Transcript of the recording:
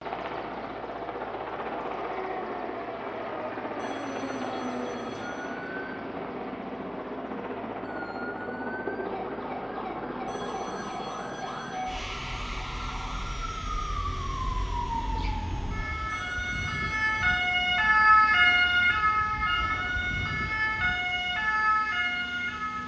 (no speech)